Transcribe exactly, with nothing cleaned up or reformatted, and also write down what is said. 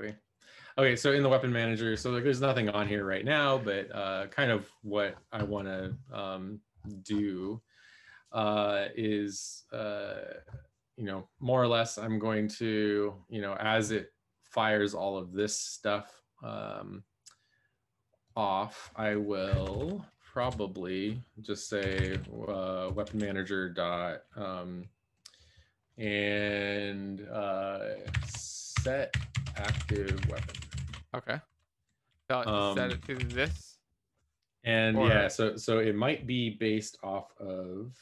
Okay, so in the weapon manager, so like there's nothing on here right now, but uh, kind of what I want to um, do uh, is, uh, you know, more or less I'm going to, you know, as it fires all of this stuff um, off, I will probably just say uh, weapon manager dot um, and uh, set active weapon. Okay. So um, set it to this. And or... yeah, so so it might be based off of